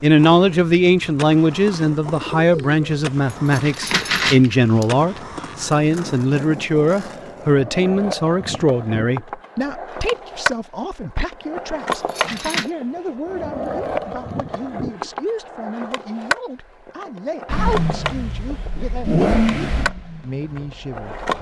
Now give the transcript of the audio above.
in a knowledge of the ancient languages and of the higher branches of mathematics, in general art, science, and literature, her attainments are extraordinary. Now, take yourself off and pack your traps. If I hear another word out of you about what you'll be excused from and what you won't, I'll excuse you with a word. Made me shiver.